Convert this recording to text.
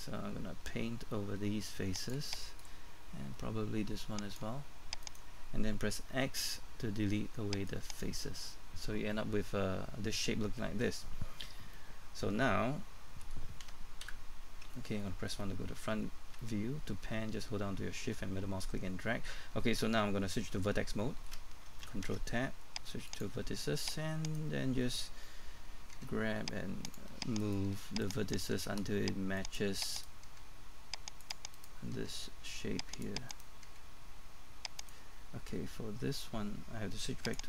So I'm gonna paint over these faces and probably this one as well, and then press X to delete away the faces, so you end up with this shape looking like this. So now, okay, I'm gonna press 1 to go to front view. To pan, just hold down to your shift and middle mouse click and drag. Okay, so now I'm gonna switch to vertex mode, Control Tab, switch to vertices, and then just grab and move the vertices until it matches this shape here. Okay, for this one I have to switch back